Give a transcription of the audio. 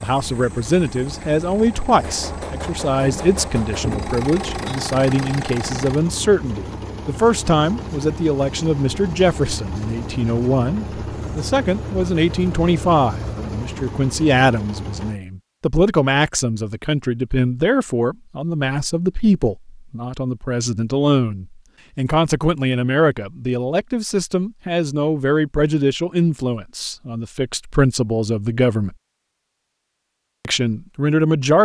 The House of Representatives has only twice exercised its conditional privilege of deciding in cases of uncertainty. The first time was at the election of Mr. Jefferson in 1801. The second was in 1825, when Mr. Quincy Adams was named. The political maxims of the country depend, therefore, on the mass of the people, not on the president alone. And consequently, in America, the elective system has no very prejudicial influence on the fixed principles of the government. Rendered a majority